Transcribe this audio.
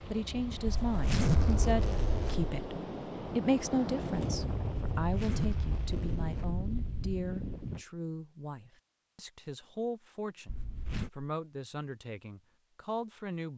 but he changed his mind and said, "Keep it. It makes no difference, for I will take you to be my own dear, true wife." He risked his whole fortune to promote this undertaking, called for a new